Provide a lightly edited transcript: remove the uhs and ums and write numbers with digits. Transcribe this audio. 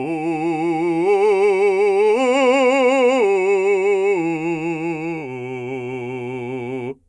(no speech)